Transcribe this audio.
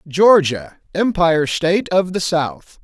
Georgia, Empire State of the South.